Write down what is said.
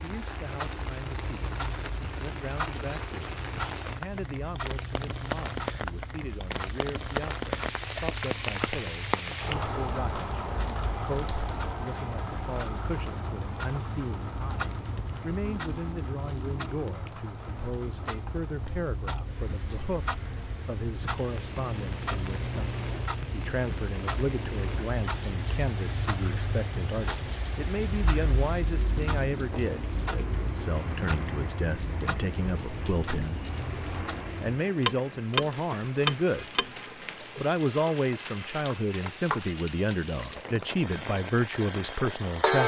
He reached the house behind the TV, went round and backward, and handed the envelope to Miss Mom, who was seated on the rear piazza, propped up by pillows in a comfortable rocking chair. Both, looking at the fallen cushions with an unseeing eye, remained within the drawing-room door to compose a further paragraph for the behoof of his correspondent in Wisconsin. He transferred an obligatory glance from the canvas to the expectant artist. "It may be the unwisest thing I ever did," he said to himself, turning to his desk and taking up a quill pen, "and may result in more harm than good. But I was always from childhood in sympathy with the underdog, and achieve it by virtue of his personal attraction.